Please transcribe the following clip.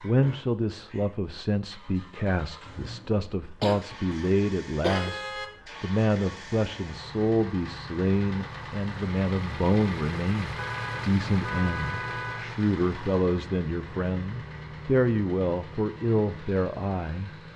When shall this slough of sense be cast, this dust of thoughts be laid at last, the man of flesh and soul be slain, and the man of bone remain? Decent end, shrewder fellows than your friend, fare you well, for ill fare I.